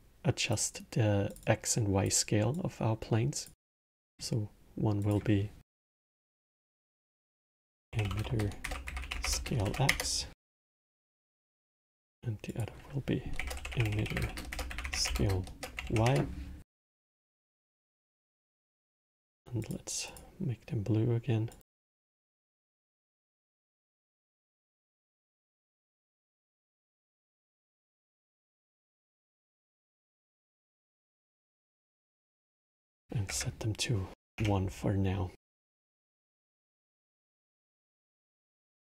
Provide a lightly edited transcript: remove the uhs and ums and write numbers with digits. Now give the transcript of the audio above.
adjust the X and Y scale of our planes. So one will be emitter scale X, and the other will be emitter scale Y. And let's make them blue again. And set them to 1 for now.